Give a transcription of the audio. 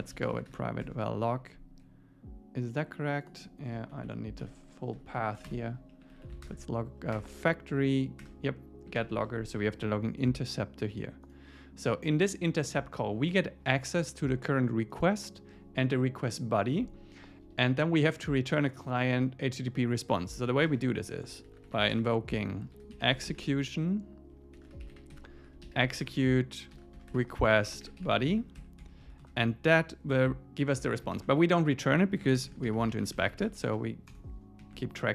Let's go with private val lock. Is that correct? Yeah, I don't need the full path here. Let's log factory. Yep, get logger. So we have to log an interceptor here. So in this intercept call, we get access to the current request and the request body. And then we have to return a client HTTP response. So the way we do this is by invoking execution, execute request body, and that will give us the response. But we don't return it because we want to inspect it. So we keep track